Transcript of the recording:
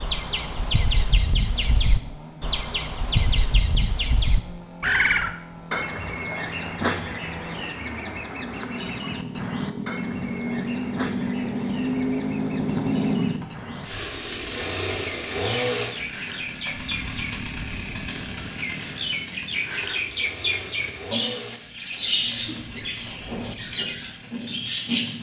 (no speech)